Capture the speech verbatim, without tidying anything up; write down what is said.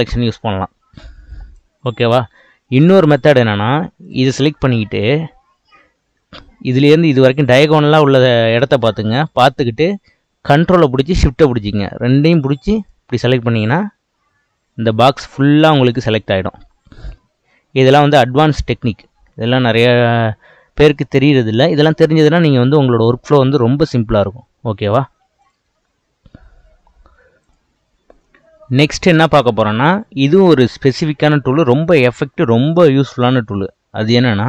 Selection use பண்ணலாம். ஓகேவா? இன்னொரு மெத்தட் என்னென்னா, இது செலக்ட் பண்ணிக்கிட்டு இதுலேருந்து இது வரைக்கும் டயகோனலாக உள்ள இடத்த பார்த்துங்க. பார்த்துக்கிட்டு கண்ட்ரோலை பிடிச்சி ஷிஃப்ட்டை பிடிச்சிங்க. ரெண்டையும் பிடிச்சி இப்படி செலக்ட் பண்ணிங்கன்னா இந்த பாக்ஸ் ஃபுல்லாக உங்களுக்கு செலக்ட் ஆகிடும். இதெல்லாம் வந்து அட்வான்ஸ் டெக்னிக். இதெல்லாம் நிறைய பேருக்கு தெரியறதில்ல. இதெல்லாம் தெரிஞ்சதுன்னா நீங்கள் வந்து உங்களோட ஒர்க் ஃப்ளோ வந்து ரொம்ப சிம்பிளாக இருக்கும். ஓகேவா? நெக்ஸ்ட் என்ன பார்க்க போகிறோன்னா, இதுவும் ஒரு ஸ்பெசிஃபிக்கான டூலு, ரொம்ப எஃபெக்ட், ரொம்ப யூஸ்ஃபுல்லான டூலு. அது என்னென்னா,